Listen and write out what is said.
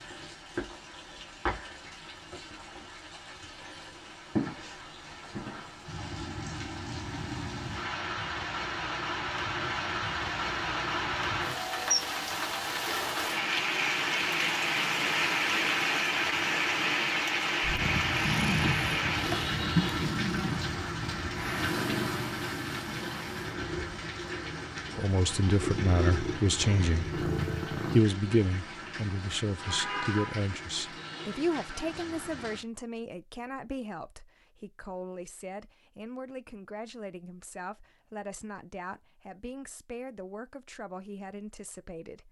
Almost in different manner was changing. He was beginning, under the surface, to get anxious. "If you have taken this aversion to me, it cannot be helped," he coldly said, inwardly congratulating himself, let us not doubt, at being spared the work of trouble he had anticipated.